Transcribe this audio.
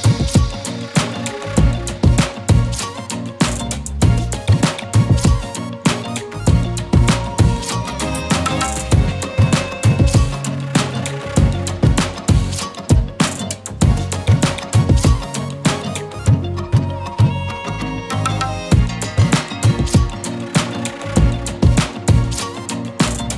(no speech)